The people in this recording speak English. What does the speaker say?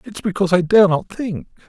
It's because I dare not think.